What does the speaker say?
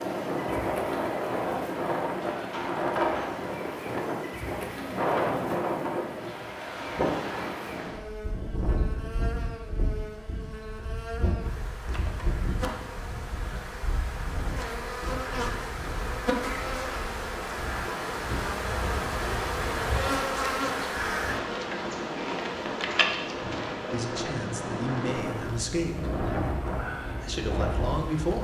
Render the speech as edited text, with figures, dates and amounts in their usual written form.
There's a chance that he may have escaped. I should have left long before.